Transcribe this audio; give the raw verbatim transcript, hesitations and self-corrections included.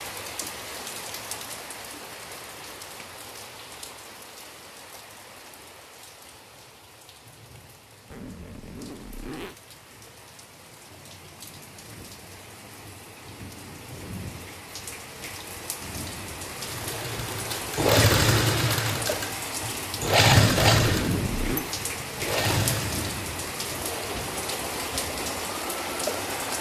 (no speech)